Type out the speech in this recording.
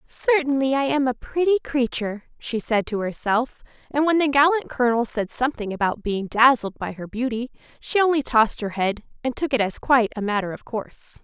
"Certainly I am a pretty creature," she said to herself, and when the gallant colonel said something about being dazzled by her beauty, she only tossed her head and took it as quite a matter of course.